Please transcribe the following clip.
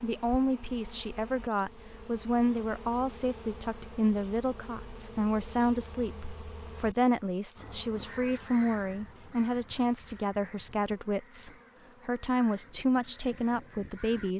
The only peace she ever got was when they were all safely tucked in their little cots and were sound asleep, for then at least she was free from worry and had a chance to gather her scattered wits. Her time was too much taken up with the babies